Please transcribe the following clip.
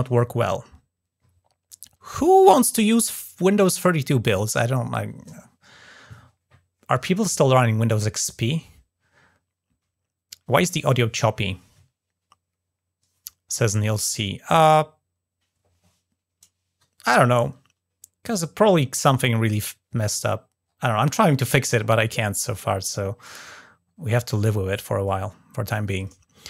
work well. Who wants to use Windows 32 builds? I don't like. Are people still running Windows XP? Why is the audio choppy? Says Neil C. I don't know. Because probably something really messed up. I don't know. I'm trying to fix it, but I can't so far. So we have to live with it for a while, for the time being.